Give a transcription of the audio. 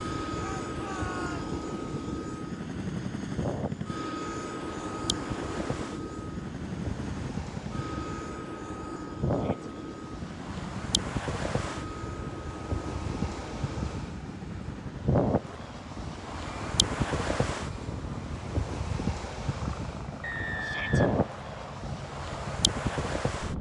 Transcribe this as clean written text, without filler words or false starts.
(no speech)